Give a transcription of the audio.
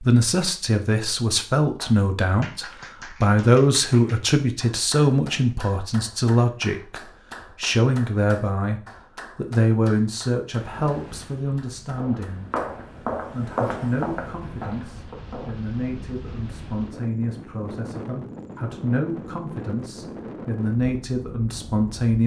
The necessity of this was felt, no doubt, by those who attributed so much importance to logic, showing thereby that they were in search of helps for the understanding, and had no confidence in the native and spontaneous process of them.